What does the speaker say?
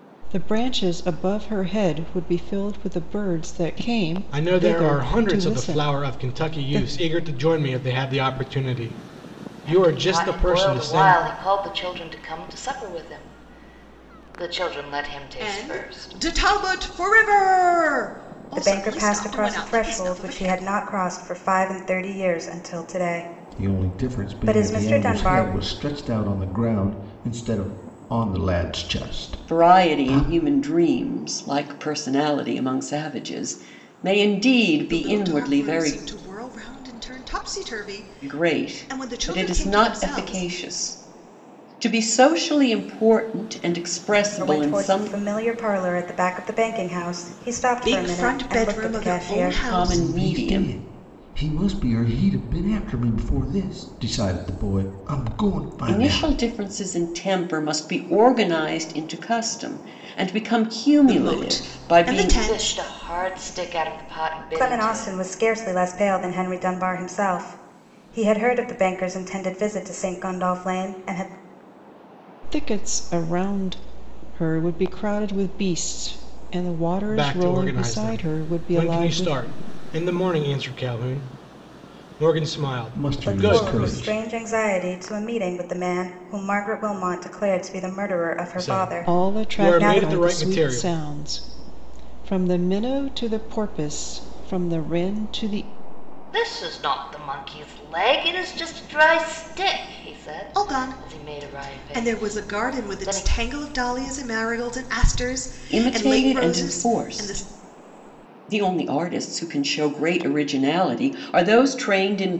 The branches above her head would be filled with the birds that came. I know there are hundreds of the flower of Kentucky youths eager to join me if they have the opportunity. You are just the person to send. While he called the children to come to supper with him. The children let him taste first. De Talbot forever! The banker passed across a threshold which he had not crossed for 35 years until today. The only difference being that the Angel's head was stretched out on the ground instead of on the lad's chest. Variety in human dreams, like personality among savages, may indeed be inwardly very great, but it is not efficacious. To be socially important and expressible in some familiar parlor at the back of the banking house, he stopped for a minute and looked at the cashier. Common medium. He must be, or he'd have been after me before this, decided the boy. I'm going to find out. Initial differences in temper must be organized into custom and become cumulative by being fished a hard stick out of the pot and bit. Clement Austin was scarcely less pale than Henry Dunbar himself. He had heard of the banker's intended visit to St. Gundolph Lane and had... Thickets around her would be crowded with beasts, and the waters rolling beside her would be alive with... When can you start? In the morning, answered Calhoun. Morgan smiled. But full of strange anxiety to a meeting with the man whom Margaret Wilmot declared to be the murderer of her father. All attracted by the sweet sounds. From the minnow to the porpoise, from the wren to the... This is not the monkey's leg, it is just a dry stick, he said. All gone. As he made a wry face. And there was a garden with its tangle of dahlias and marigolds and asters, imitated and enforced. The only artists who can show great originality are those trained in